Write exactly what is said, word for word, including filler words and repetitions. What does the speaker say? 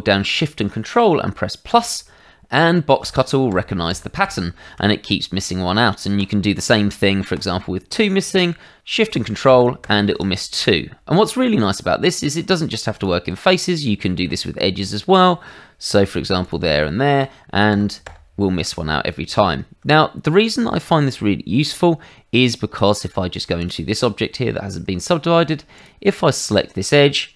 down Shift and Control and press plus, and Box Cutter will recognise the pattern, and it keeps missing one out. And you can do the same thing, for example, with two missing, Shift and Control, and it will miss two. And what's really nice about this is it doesn't just have to work in faces, you can do this with edges as well. So for example, there and there, and we'll miss one out every time. Now, the reason that I find this really useful is because if I just go into this object here that hasn't been subdivided, if I select this edge,